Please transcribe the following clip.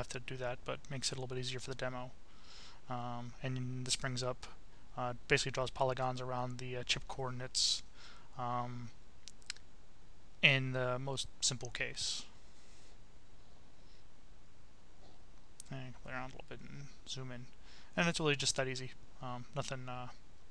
have to do that, but makes it a little bit easier for the demo. And this brings up, basically draws polygons around the chip coordinates in the most simple case. And play around a little bit and zoom in. And it's really just that easy. Nothing